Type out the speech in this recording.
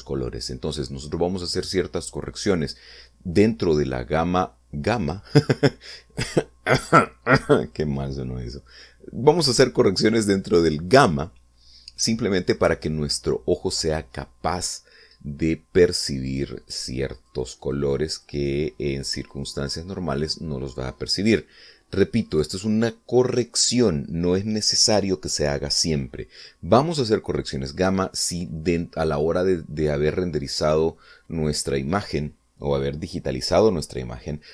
colores. Entonces nosotros vamos a hacer ciertas correcciones dentro de la gama qué mal sonó eso. Vamos a hacer correcciones dentro del gamma simplemente para que nuestro ojo sea capaz de percibir ciertos colores que en circunstancias normales no los va a percibir. Repito, esto es una corrección, no es necesario que se haga siempre. Vamos a hacer correcciones gamma si a la hora de haber renderizado nuestra imagen o haber digitalizado nuestra imagen,